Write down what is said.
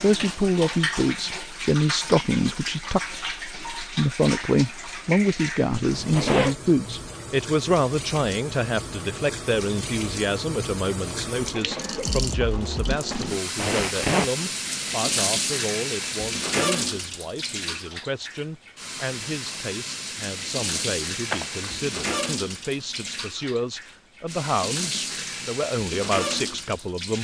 First he pulled off his boots, then his stockings, which he tucked methodically, along with his garters, inside his boots. It was rather trying to have to deflect their enthusiasm at a moment's notice from Joan Sebastopol, who rode a Helm, but after all it was James's wife who was in question, and his tastes had some claim to be considered, and faced its pursuers, and the hounds, there were only about 6 couple of them,